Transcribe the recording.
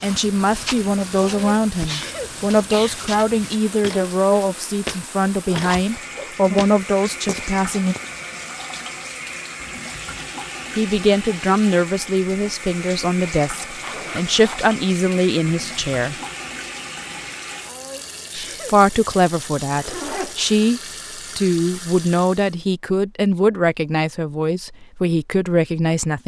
And she must be one of those around him. One of those crowding either the row of seats in front or behind, or one of those just passing it. He began to drum nervously with his fingers on the desk, and shift uneasily in his chair. Far too clever for that. She, too, would know that he could and would recognize her voice, where he could recognize nothing.